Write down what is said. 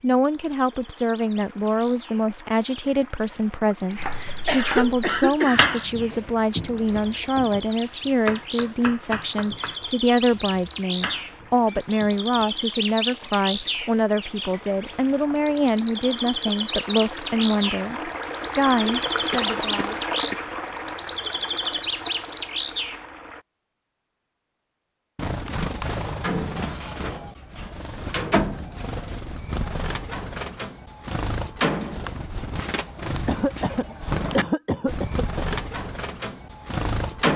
No one could help observing that Laura was the most agitated person present. She trembled so much that she was obliged to lean on Charlotte, and her tears gave the infection to the other bridesmaids, all but Mary Ross, who could never cry when other people did, and little Marianne, who did nothing but look and wonder. "Guy," said the bride.